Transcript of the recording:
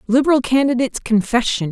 Liberal candidate's confession.